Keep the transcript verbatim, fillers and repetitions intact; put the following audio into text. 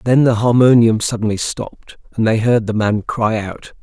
Then the harmonium suddenly stopped, and they heard the man cry out,